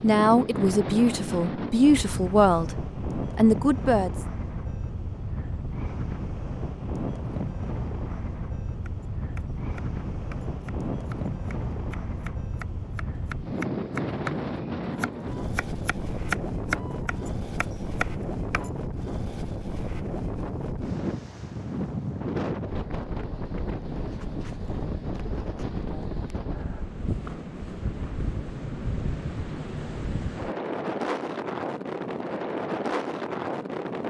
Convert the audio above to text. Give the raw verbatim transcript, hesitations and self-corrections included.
Now it was a beautiful, beautiful world, and the good birds